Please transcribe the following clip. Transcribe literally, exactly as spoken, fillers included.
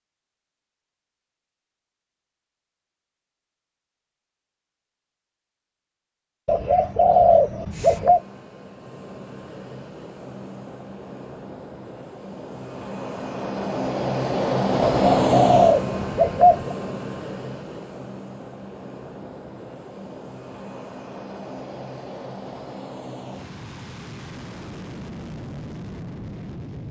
(no speech)